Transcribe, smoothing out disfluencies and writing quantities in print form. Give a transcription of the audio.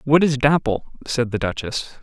"What is dapple?" said the Duchess.